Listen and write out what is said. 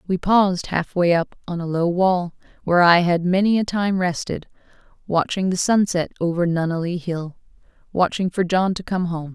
We paused halfway up on a low wall, where I had many a time rested, watching the sunset over Nunneley Hill, watching for John to come home.